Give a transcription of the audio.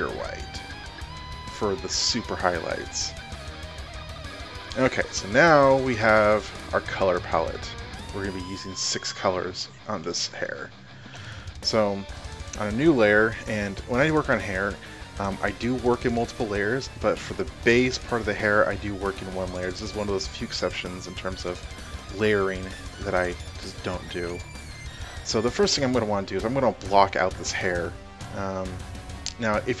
white for the super highlights. Okay, so now we have our color palette. We're going to be using 6 colors on this hair. So on a new layer, and when I work on hair, I do work in multiple layers, but for the base part of the hair, I do work in 1 layer. This is one of those few exceptions in terms of layering that I just don't do. So the first thing I'm going to want to do is I'm going to block out this hair. Now, if